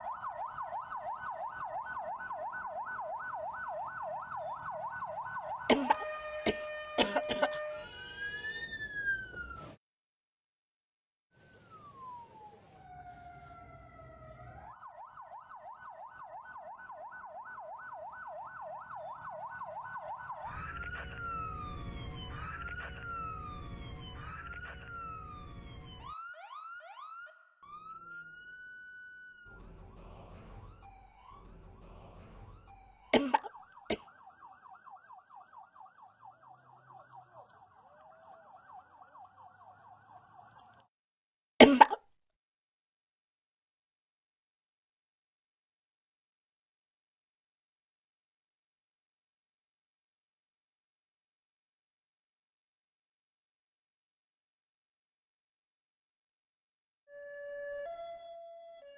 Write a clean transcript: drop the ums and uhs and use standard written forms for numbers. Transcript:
(no speech)